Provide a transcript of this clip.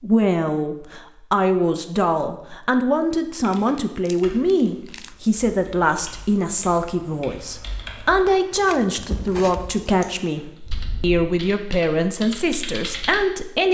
"Well, I was dull, and wanted someone to play with me," he said at last in a sulky voice, "and I challenged the rock to catch me. Here with your parents and sisters, and any